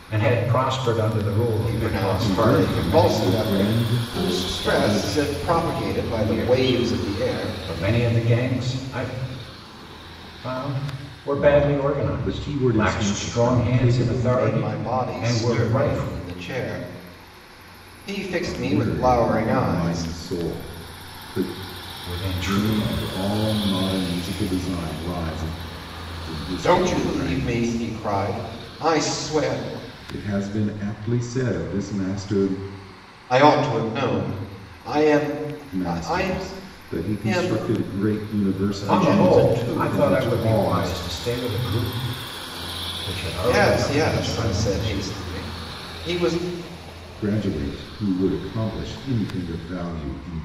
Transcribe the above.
and had prospered under the rule of very convulsive effort. Stress is propagated by the waves of the air. But many of the gangs I found were badly organized, lacked strong hands in authority, and were rife in the chair. He fixed me with glowering eyes. The dream of all modern musical design lies. Don't you believe me? He cried. I swear. It has been aptly said of this master. I ought to have known. I am. That he constructed a great university. On the whole, I thought I would be wise to stay with a group which had already. Yes, I said hastily. He was. Graduate who would accomplish anything of value in